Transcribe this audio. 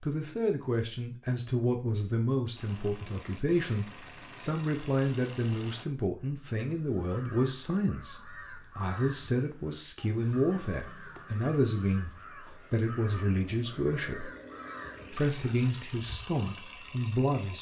To the third question, as to what was the most important occupation, some replied that the most important thing in the world was science. Others said it was skill in warfare, and others again that it was religious worship. Pressed against his stomach and blood